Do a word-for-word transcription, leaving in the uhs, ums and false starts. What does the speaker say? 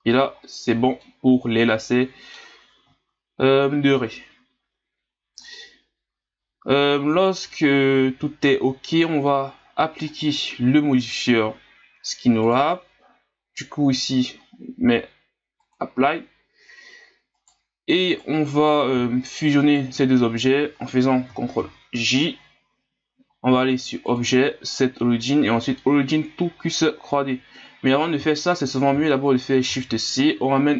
Et là, c'est bon pour les lacets euh, de riz. Euh, lorsque tout est OK, on va appliquer le modifieur Skin Wrap. Du coup, ici, mais Apply. Et on va euh, fusionner ces deux objets en faisant contrôle J. On va aller sur Objet, Set Origin et ensuite Origin to Cursor trois D. Mais avant de faire ça, c'est souvent mieux d'abord de faire Shift C. On ramène